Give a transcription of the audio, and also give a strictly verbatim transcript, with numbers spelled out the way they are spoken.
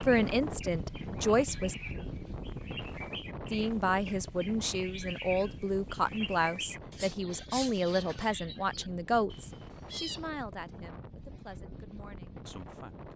For an instant, Joyce was seeing by his wooden shoes and old blue cotton blouse that he was only a little peasant watching the goats. She smiled at him with a pleasant good morning. Some fat